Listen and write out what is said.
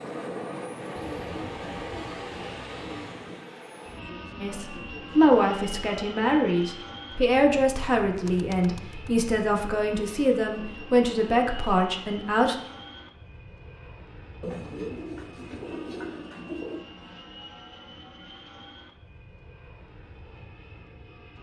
Yes, my wife is getting married. He addressed hurriedly and, instead of going to see them, went to the back porch and out.